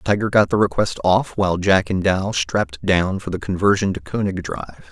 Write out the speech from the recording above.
Tiger got the request off while Jack and Dal strapped down for the conversion to Koenig Drive.